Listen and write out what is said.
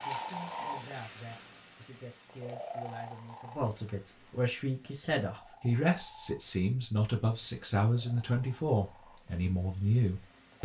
Systems of that if it gets scared, you will either make a bolt of it or shriek his head off. He rests, it seems, not above 6 hours in the 24, any more than you.